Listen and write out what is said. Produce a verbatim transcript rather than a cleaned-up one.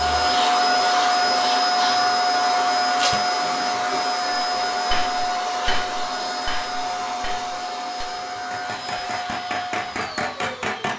(no speech)